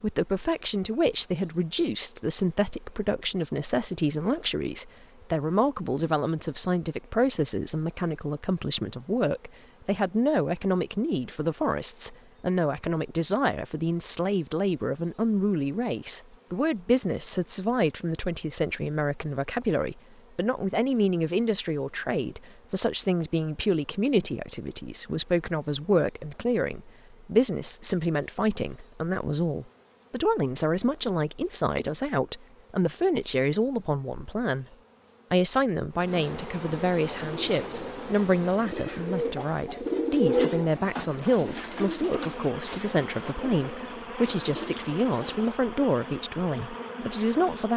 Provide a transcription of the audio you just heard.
with the perfection to which they had reduced the synthetic production of necessities and luxuries, their remarkable development of scientific processes and mechanical accomplishment of work, they had no economic need for the forests, and no economic desire for the enslaved labour of an unruly race. The word business had survived from the 20th century American vocabulary, but not with any meaning of industry or trade, for such things being purely community activities were spoken of as work and clearing. Business simply meant fighting, and that was all. The dwellings are as much alike inside as out, and the furniture is all upon one plan. I assign them by name to cover the various hand shifts, numbering the latter from left to right. These, having their backs on the hills, must look, of course, to the centre of the plain, which is just 60 yards from the front door of each dwelling. But it is not for that